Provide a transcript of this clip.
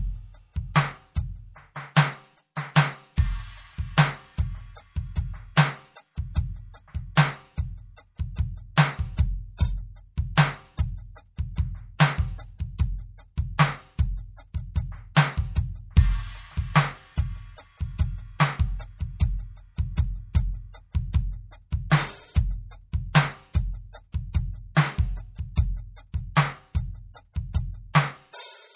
(no speech)